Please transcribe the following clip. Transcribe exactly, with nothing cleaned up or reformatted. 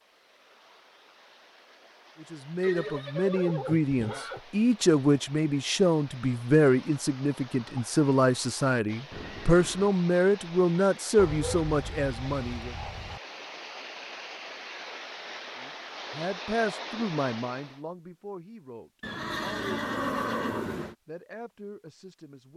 which is made up of many ingredients, each of which may be shown to be very insignificant in civilized society. Personal merit will not serve you so much as money will. Had passed through my mind long before he wrote that after a system is